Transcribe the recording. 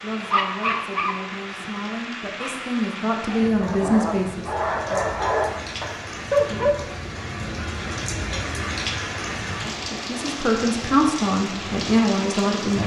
Loves their right, said the old man, smiling, but this thing has got to be on a business basis. Mrs. Perkins pounced on and analyzed Art in